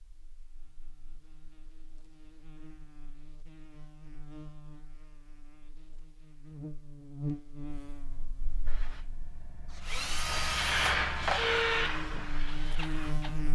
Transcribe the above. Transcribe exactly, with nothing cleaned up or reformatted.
(no speech)